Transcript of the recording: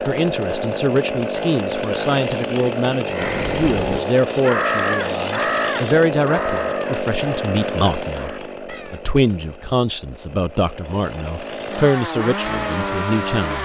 Her interest in Sir Richmond's schemes for a scientific world management of fuel was therefore, she realized, a very direct one, refreshing to meet Martineau. A twinge of conscience about Dr. Martineau turned Sir Richmond into a new channel.